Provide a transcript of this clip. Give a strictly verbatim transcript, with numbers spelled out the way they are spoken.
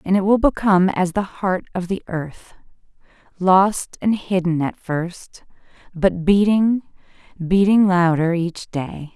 and it will become as the heart of the earth, lost and hidden at first, but beating, beating louder each day.